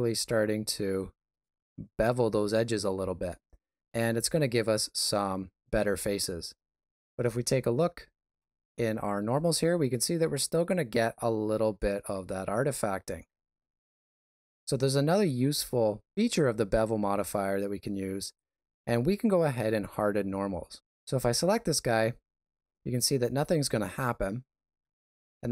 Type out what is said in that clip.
starting to bevel those edges a little bit, and it's going to give us some better faces. But if we take a look in our normals here, we can see that we're still going to get a little bit of that artifacting. So there's another useful feature of the bevel modifier that we can use, and we can go ahead and harden normals. So if I select this guy, you can see that nothing's going to happen. And